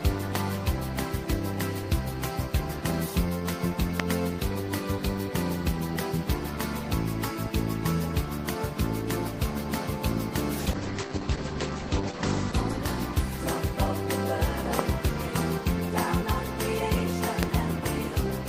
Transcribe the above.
(no speech)